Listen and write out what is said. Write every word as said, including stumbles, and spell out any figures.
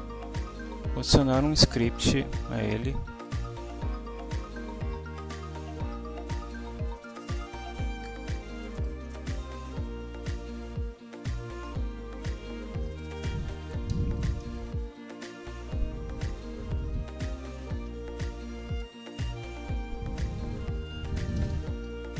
Vou adicionar um script a ele.